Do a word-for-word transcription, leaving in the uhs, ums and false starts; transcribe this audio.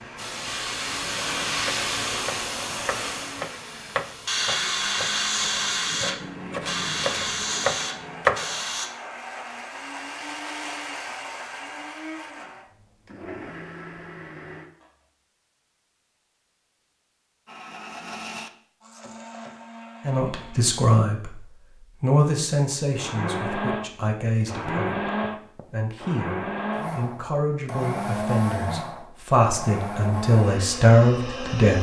Cannot describe, nor the sensations with which I gazed upon it, and here incorrigible offenders fasted until they starved to death.